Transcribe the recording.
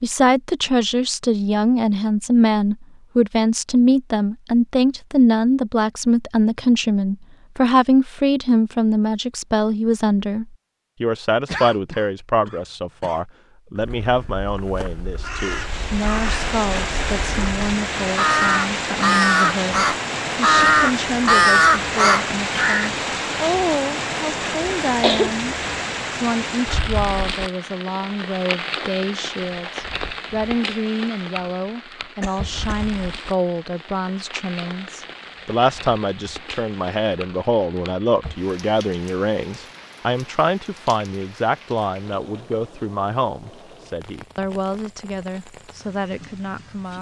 Beside the treasure stood a young and handsome man, who advanced to meet them, and thanked the nun, the blacksmith, and the countryman for having freed him from the magic spell he was under. You are satisfied with Harry's progress so far. Let me have my own way in this, too. And there are skulls that seem wonderful sounds that I never heard. He shook and trembled as before, and exclaimed, "Oh, how cold I am!" So on each wall there was a long row of gay shields, red and green and yellow, and all shining with gold or bronze trimmings. The last time I just turned my head, and behold, when I looked, you were gathering your rings. "I am trying to find the exact line that would go through my home," said he. They're welded together so that it could not come off.